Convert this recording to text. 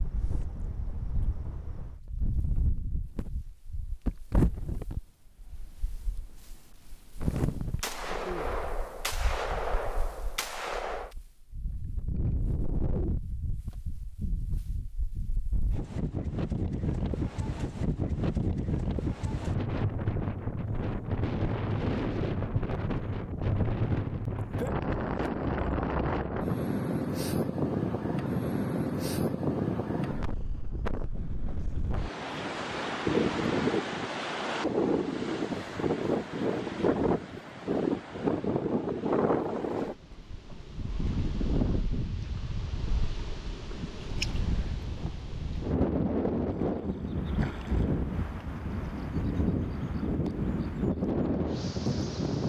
(no speech)